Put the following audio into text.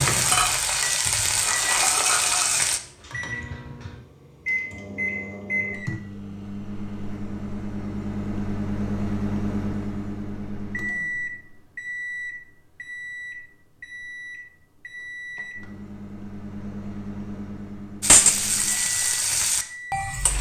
(no speech)